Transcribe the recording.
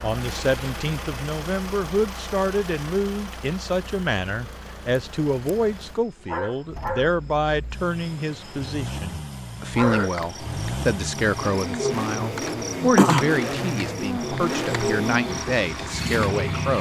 On the 17th of November, Hood started and moved in such a manner as to avoid Schofield, thereby turning his position. "Feeling well," said the Scarecrow with a smile, "for it is very tedious being perched up here night and day to scare away crows.